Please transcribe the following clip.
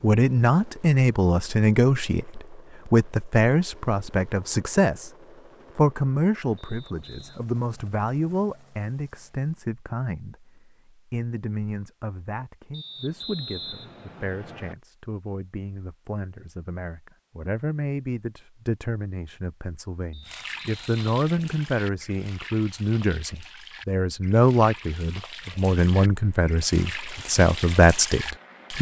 would it not enable us to negotiate, with the fairest prospect of success, for commercial privileges of the most valuable and extensive kind in the dominions of that king? This would give her the fairest chance to avoid being the Flanders of America. Whatever may be the determination of Pennsylvania, if the Northern Confederacy includes New Jersey, there is no likelihood of more than one confederacy south of that state.